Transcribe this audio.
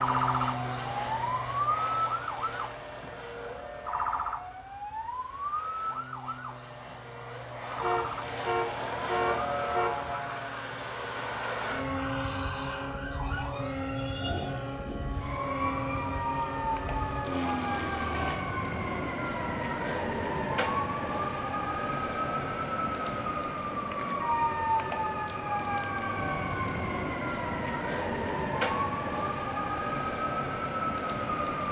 (no speech)